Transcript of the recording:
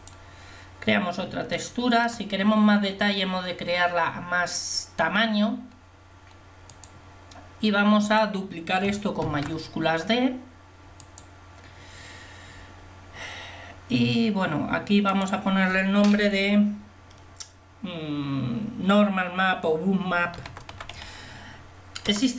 Creamos otra textura. Si queremos más detalle hemos de crearla a más tamaño. Y vamos a duplicar esto con mayúsculas D. Y bueno, aquí vamos a ponerle el nombre de Normal Map o Boom Map. Existe